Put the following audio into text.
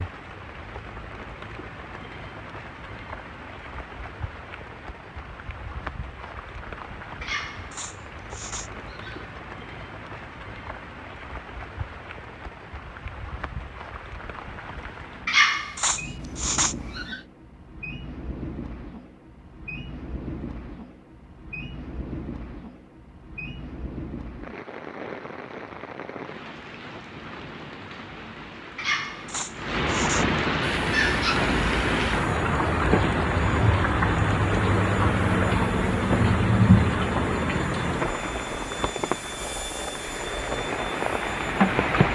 (no speech)